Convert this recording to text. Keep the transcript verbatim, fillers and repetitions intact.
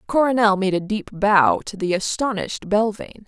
Coronel made a deep bow to the astonished Belvane.